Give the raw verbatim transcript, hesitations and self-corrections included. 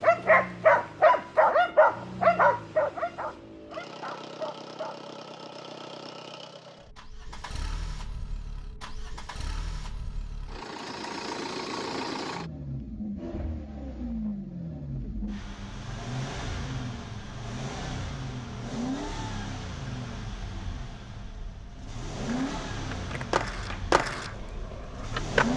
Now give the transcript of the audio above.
(no speech)